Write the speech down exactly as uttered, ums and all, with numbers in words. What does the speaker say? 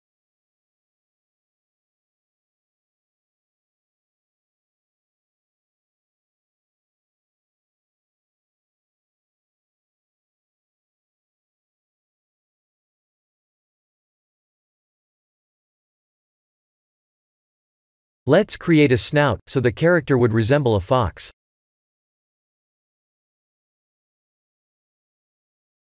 Let's create a snout, so the character would resemble a fox.